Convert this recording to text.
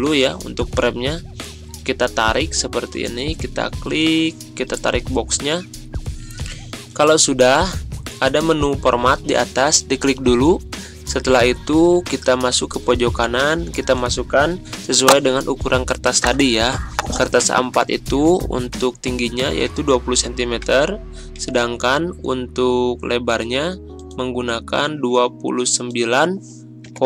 dulu ya. Untuk premnya kita tarik seperti ini, kita klik, kita tarik boxnya. Kalau sudah ada menu format di atas, diklik dulu. Setelah itu kita masuk ke pojok kanan, kita masukkan sesuai dengan ukuran kertas tadi ya. Kertas A4 itu untuk tingginya yaitu 20 cm, sedangkan untuk lebarnya menggunakan 29,5